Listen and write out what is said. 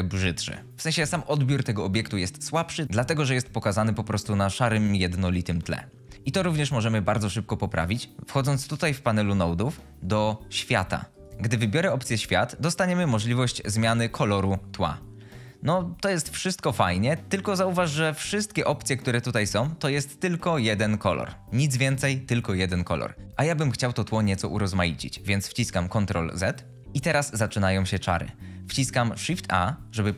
brzydsze. W sensie sam odbiór tego obiektu jest słabszy, dlatego że jest pokazany po prostu na szarym, jednolitym tle. I to również możemy bardzo szybko poprawić, wchodząc tutaj w panelu nodów do świata. Gdy wybiorę opcję świat, dostaniemy możliwość zmiany koloru tła. No to jest wszystko fajnie, tylko zauważ, że wszystkie opcje, które tutaj są, to jest tylko jeden kolor. Nic więcej, tylko jeden kolor. A ja bym chciał to tło nieco urozmaicić, więc wciskam Ctrl Z i teraz zaczynają się czary. Wciskam Shift A, żeby